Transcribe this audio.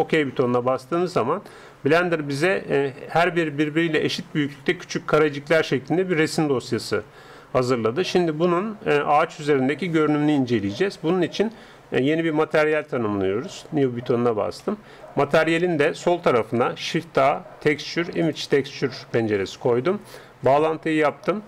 OK butonuna bastığınız zaman Blender bize her biri birbiriyle eşit büyüklükte küçük karecikler şeklinde bir resim dosyası hazırladı. Şimdi bunun ağaç üzerindeki görünümünü inceleyeceğiz. Bunun için yeni bir materyal tanımlıyoruz. New butonuna bastım. Materyalin de sol tarafına Shift A, Texture, Image Texture penceresi koydum. Bağlantıyı yaptım.